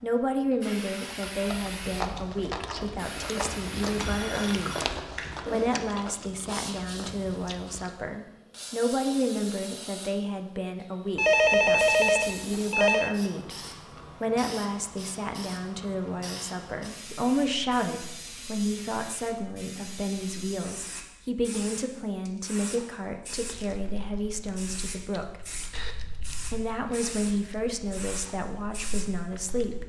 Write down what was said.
Nobody remembered that they had been a week without tasting either butter or meat. When at last they sat down to the royal supper, nobody remembered that they had been a week without tasting either butter or meat. When at last they sat down to the royal supper, he almost shouted when he thought suddenly of Benny's wheels. He began to plan to make a cart to carry the heavy stones to the brook. And that was when he first noticed that Watch was not asleep.